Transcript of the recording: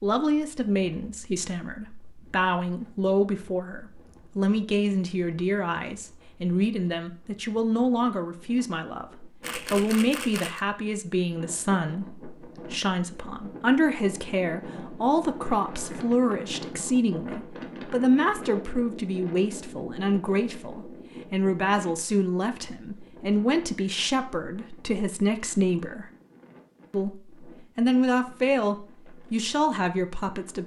"Loveliest of maidens," he stammered, bowing low before her, "let me gaze into your dear eyes and read in them that you will no longer refuse my love, but will make me the happiest being the sun shines upon." Under his care, all the crops flourished exceedingly, but the master proved to be wasteful and ungrateful, and Rubezahl soon left him and went to be shepherd to his next neighbor. And then without fail, you shall have your puppets to